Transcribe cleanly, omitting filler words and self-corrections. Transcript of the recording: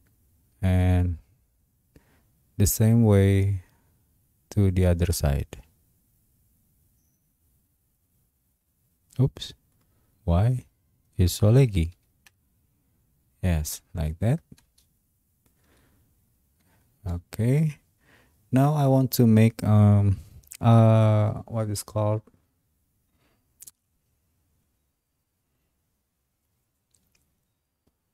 and the same way to the other side. Oops, why is so laggy? Yes, like that. Okay, now I want to make what is called